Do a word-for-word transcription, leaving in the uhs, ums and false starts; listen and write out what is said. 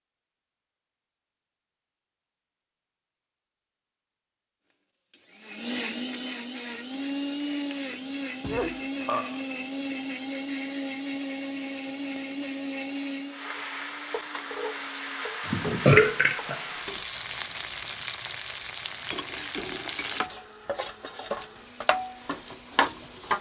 (no speech)